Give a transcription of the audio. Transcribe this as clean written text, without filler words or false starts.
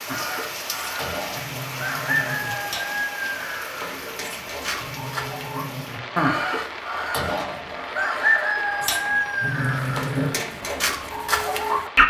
(no speech)